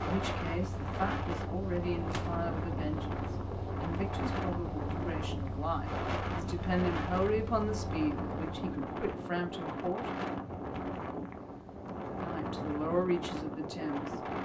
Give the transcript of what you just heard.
in which case the fat is already in the fire with a vengeance, and Victor's probable duration of life is dependent wholly upon the speed with which he could quit Frampton Court and put to flight to the lower reaches of the Thames.